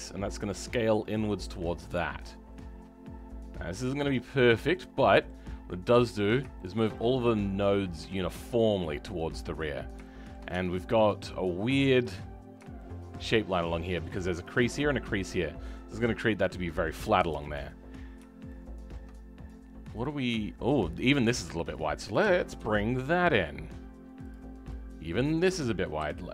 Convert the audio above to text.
and that's going to scale inwards towards that. Now, this isn't going to be perfect, but what it does do is move all of the nodes uniformly towards the rear. And we've got a weird shape line along here because there's a crease here and a crease here. This is going to create that to be very flat along there. What do we... Oh, even this is a little bit wide, so let's bring that in. Even this is a bit wide.